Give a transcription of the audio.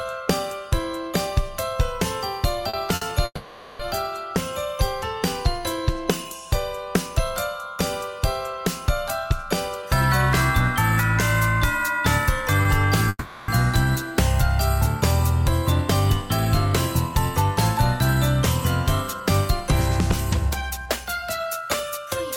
(no speech)